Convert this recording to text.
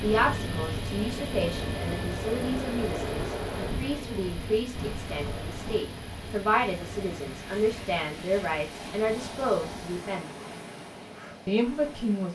The obstacle is to usurpation and the facilities of resistance increase to the increased extent of the state, provided the citizens understand their rights and are disposed to defend them. The aim of a king was